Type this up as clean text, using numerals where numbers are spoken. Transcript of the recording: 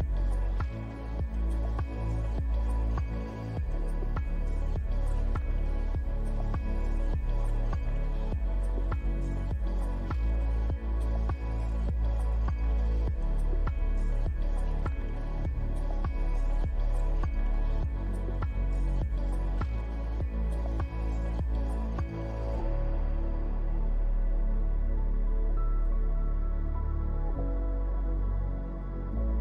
(no speech)